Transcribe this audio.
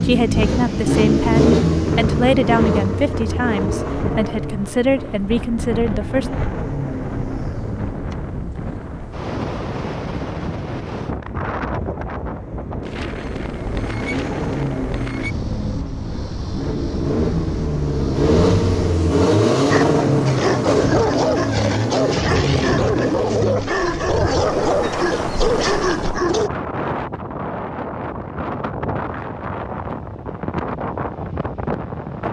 She had taken up the same pen, and laid it down again 50 times, and had considered and reconsidered the first...